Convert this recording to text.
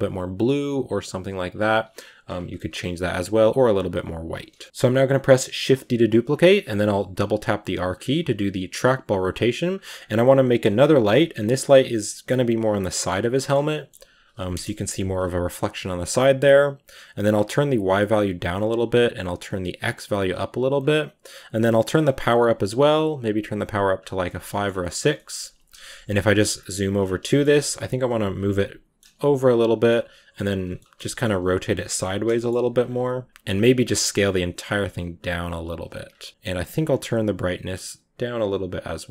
bit more blue or something like that. You could change that as well, or a little bit more white. So I'm now going to press Shift D to duplicate, and then I'll double tap the R key to do the trackball rotation. And I want to make another light, and this light is going to be more on the side of his helmet. So you can see more of a reflection on the side there. And then I'll turn the Y value down a little bit, and I'll turn the X value up a little bit. And then I'll turn the power up as well, maybe turn the power up to like a 5 or a 6. And if I just zoom over to this, I think I want to move it over a little bit and then just kind of rotate it sideways a little bit more, and maybe just scale the entire thing down a little bit. And I think I'll turn the brightness down a little bit as well.